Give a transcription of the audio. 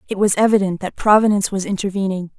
It was evident that Providence was intervening.